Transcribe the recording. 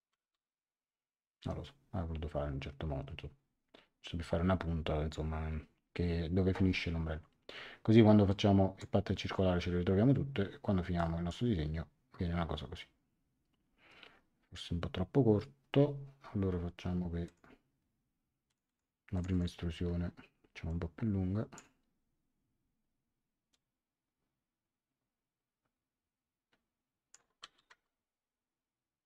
Non lo so, ha voluto fare in un certo modo, insomma. Giusto per fare una punta, insomma, dove finisce l'ombrello. Così quando facciamo il pattern circolare ce le ritroviamo tutte, e quando finiamo il nostro disegno viene una cosa così. Forse un po' troppo corto, allora facciamo che la prima estrusione facciamo un po' più lunga.